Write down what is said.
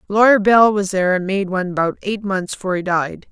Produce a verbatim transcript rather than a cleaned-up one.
Lawyer Bell was there and made one about eight months before he died.